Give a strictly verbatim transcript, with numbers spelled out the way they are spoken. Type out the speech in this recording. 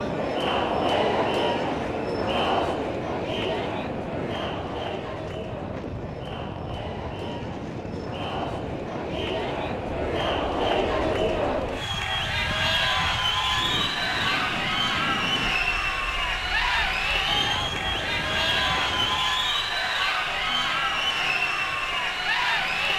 (no speech)